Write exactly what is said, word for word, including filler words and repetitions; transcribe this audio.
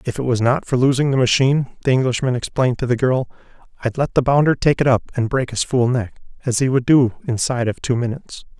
If it was not for losing the machine, the Englishman explained to the girl, I'd let the bounder take it up and break his fool neck, as he would do inside of two minutes.